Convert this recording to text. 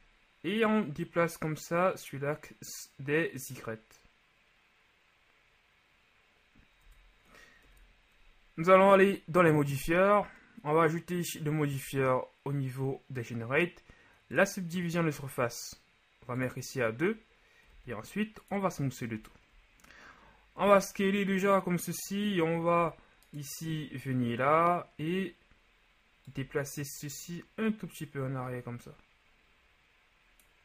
Et on déplace comme ça sur l'axe des Y. Nous allons aller dans les modifieurs. On va ajouter le modifieur au niveau des generate. La subdivision de surface, on va mettre ici à 2. Et ensuite, on va smoother le tout. On va scaler déjà comme ceci. Et on va ici venir là et déplacer ceci un tout petit peu en arrière comme ça.